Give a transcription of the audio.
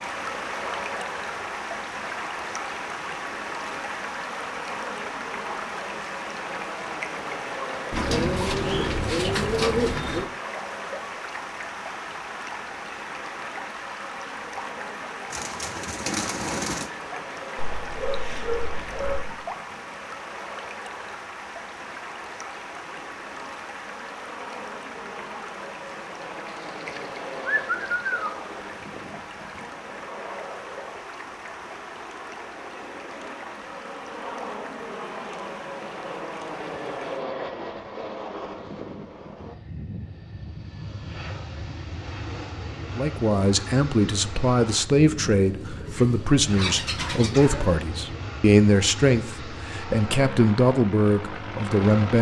Likewise amply to supply the slave trade from the prisoners of both parties, gain their strength, and Captain Dagobert of the Ramban